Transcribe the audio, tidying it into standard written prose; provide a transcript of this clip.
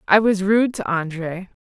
I was rude to Andre.